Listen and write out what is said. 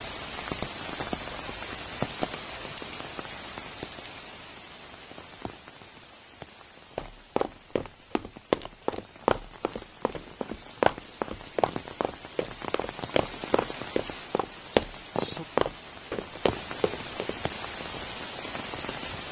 (no speech)